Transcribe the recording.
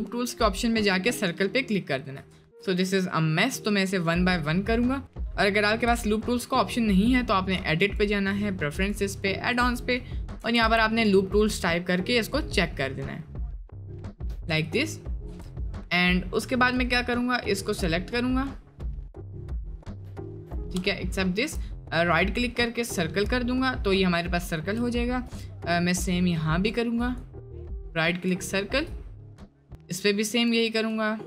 Tools के option में जाके सर्कल पे क्लिक कर देना। So this is a mess, तो मैं इसे 1 by 1 करूँगा। और अगर आपके पास लूप टूल्स का ऑप्शन नहीं है तो आपने एडिट पे जाना है, प्रेफरेंसेस पे, एड ऑन्स पे, और यहाँ पर आपने लूप टूल्स टाइप करके इसको चेक कर देना है लाइक दिस। एंड उसके बाद मैं क्या करूँगा, इसको सेलेक्ट करूँगा, ठीक है, एक्सेप्ट दिस, राइट क्लिक करके सर्कल कर दूंगा तो ये हमारे पास सर्कल हो जाएगा। मैं सेम यहाँ भी करूँगा, राइट क्लिक सर्कल, इस पर भी सेम यही करूँगा,